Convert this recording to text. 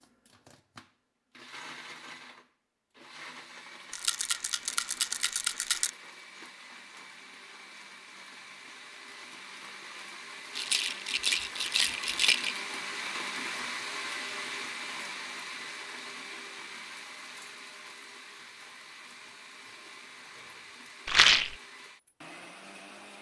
(no speech)